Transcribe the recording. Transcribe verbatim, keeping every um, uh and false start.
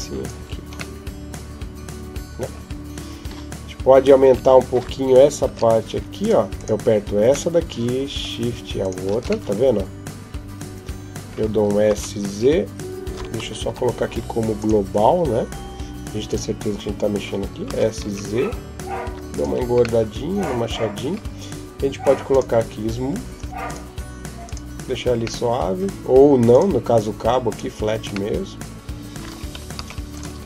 Aqui. A gente pode aumentar um pouquinho essa parte aqui, ó. Eu aperto essa daqui, Shift a outra, tá vendo? Eu dou um S Z. Deixa eu só colocar aqui como global, né? A gente ter certeza que a gente tá mexendo aqui. S Z. Dou uma engordadinha, um machadinho. A gente pode colocar aqui Smooth. Deixar ali suave. Ou não, no caso o cabo aqui, flat mesmo.